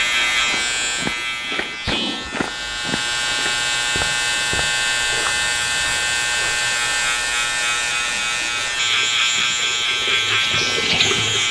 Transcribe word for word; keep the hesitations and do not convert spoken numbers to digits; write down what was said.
(no speech)